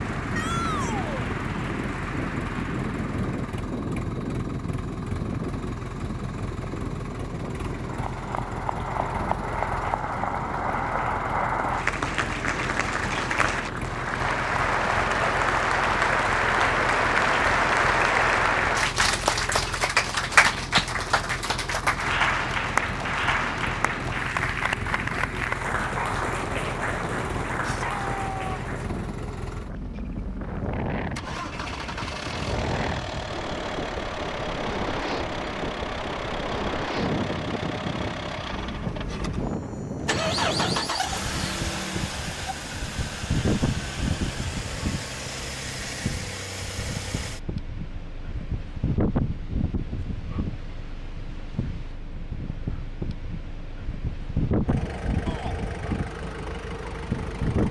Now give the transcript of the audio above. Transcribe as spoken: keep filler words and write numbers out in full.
(no speech)